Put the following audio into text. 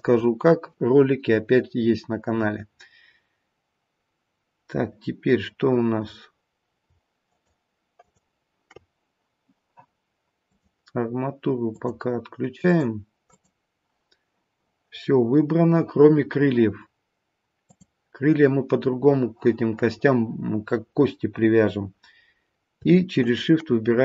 Скажу как, ролики опять есть на канале. Так, теперь что у нас? Арматуру пока отключаем. Все выбрано, кроме крыльев. Крылья мы по-другому к этим костям, как кости, привяжем. И через Shift выбираем